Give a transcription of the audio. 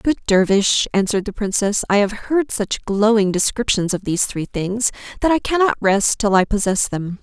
"Good dervish," answered the princess, "I have heard such glowing descriptions of these 3 things that I cannot rest till I possess them."